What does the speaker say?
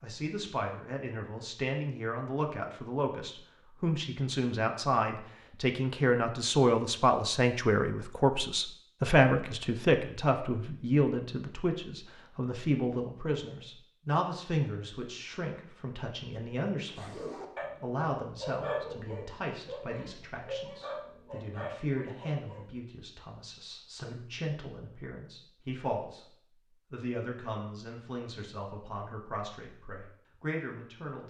I see the spider, at intervals, standing here on the lookout for the locust, whom she consumes outside, taking care not to soil the spotless sanctuary with corpses. The fabric is too thick and tough to have yielded to the twitches of the feeble little prisoners. Novice fingers which shrink from touching any other spider allow themselves to be enticed by these attractions. They do not fear to handle the beauteous Thomisus, so gentle in appearance. He falls. The other comes and flings herself upon her prostrate prey. Greater maternal